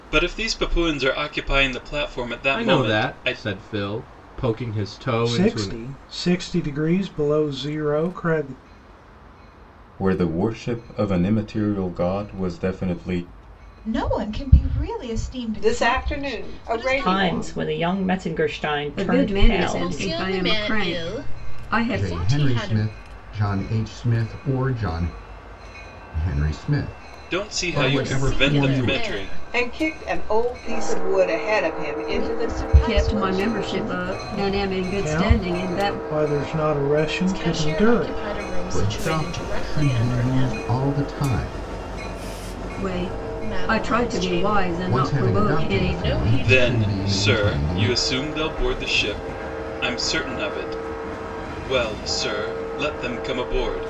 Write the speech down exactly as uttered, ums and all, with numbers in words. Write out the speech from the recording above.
But if these Papuans are occupying the platform at that I moment... I know that, I... said Phil, poking his toe sixty, into an... sixty degrees below zero, Craig. Where the worship of an immaterial god was definitely... No one can be really esteemed this afternoon. A times when the young Metzengerstein turned a good man pale. Is if I am a crank. I have J. Henry Smith, John H. Smith, or John Henry Smith. Don't see how you can prevent them from entering. And kicked an old piece of wood ahead of him into the... Kept my membership up, and am in good standing in that... Why there's not a Russian to endure it. But stop all the time. Wait. I tried to be wise and not provoke any... Then, sir, you assume they'll board the ship. I'm certain of it. Well, sir, let them come aboard.